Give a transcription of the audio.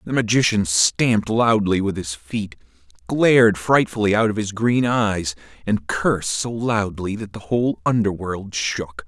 The magician stamped loudly with his feet, glared frightfully out of his green eyes, and cursed so loudly that the whole underworld shook.